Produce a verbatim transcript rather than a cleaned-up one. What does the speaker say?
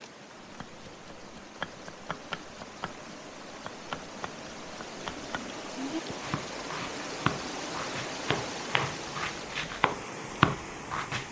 (no speech)